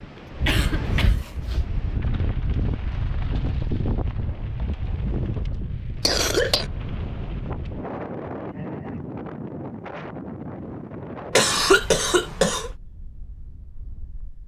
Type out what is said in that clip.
(no speech)